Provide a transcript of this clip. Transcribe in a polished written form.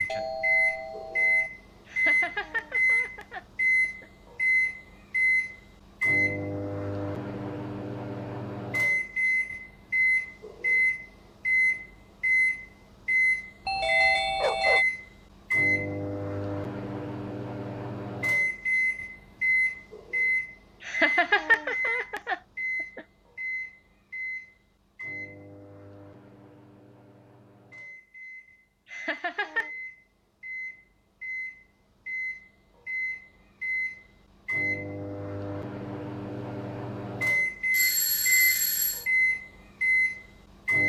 (no speech)